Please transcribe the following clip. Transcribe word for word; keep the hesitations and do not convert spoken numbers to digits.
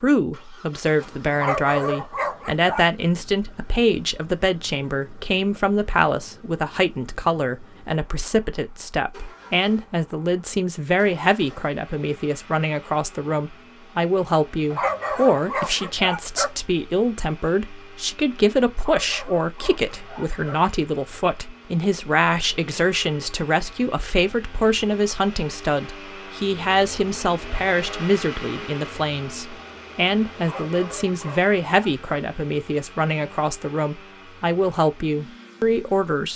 "True," observed the Baron dryly, and at that instant a page of the bedchamber came from the palace with a heightened colour and a precipitate step. "And, as the lid seems very heavy," cried Epimetheus, running across the room, "I will help you. Or, if she chanced to be ill-tempered, she could give it a push, or kick it with her naughty little foot." In his rash exertions to rescue a favourite portion of his hunting stud, he has himself perished miserably in the flames. "And, as the lid seems very heavy," cried Epimetheus, running across the room, "I will help you. Three orders."